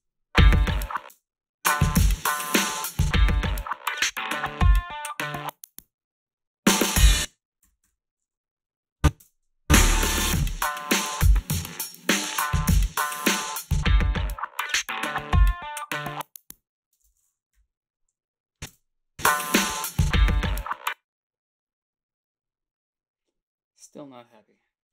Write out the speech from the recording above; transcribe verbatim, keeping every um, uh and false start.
Still not happy.